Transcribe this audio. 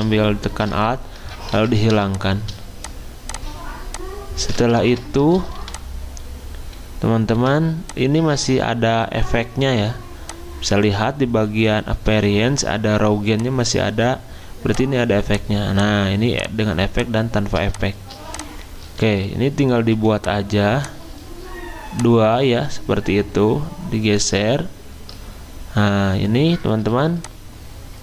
sambil tekan Alt lalu dihilangkan. Setelah itu teman-teman, ini masih ada efeknya ya. Bisa lihat di bagian appearance ada raw gain-nya masih ada, berarti ini ada efeknya. Nah, ini dengan efek dan tanpa efek. Oke, ini tinggal dibuat aja 2 ya, seperti itu, digeser. Nah, ini teman-teman